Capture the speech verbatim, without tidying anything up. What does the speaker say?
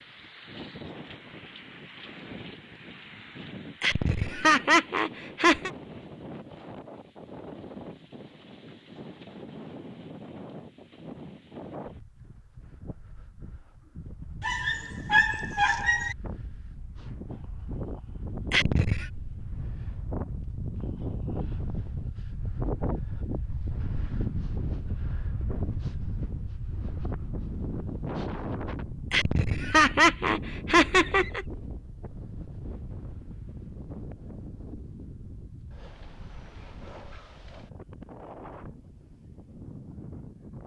(no speech)